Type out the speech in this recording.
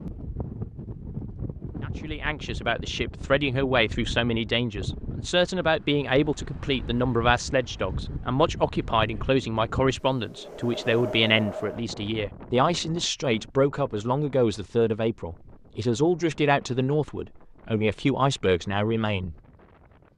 Naturally anxious about the ship threading her way through so many dangers, uncertain about being able to complete the number of our sledge dogs, and much occupied in closing my correspondence, to which there would be an end for at least a year. The ice in this strait broke up as long ago as the 3rd of April. It has all drifted out to the northward. Only a few icebergs now remain.